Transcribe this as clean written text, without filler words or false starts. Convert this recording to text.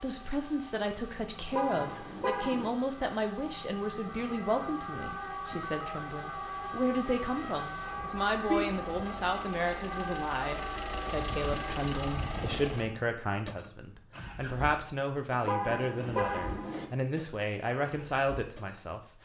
Those presents that I took such care of, that came almost at my wish and were so dearly welcome to me," she said, trembling. "Where did they come from?" "If my boy in the golden South Americas was alive," said Caleb, trembling, "I should make her a kind husband, and perhaps know her value better than another, and in this way I reconciled it to myself,